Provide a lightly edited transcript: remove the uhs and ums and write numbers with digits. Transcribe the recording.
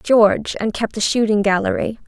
George and kept a shooting gallery.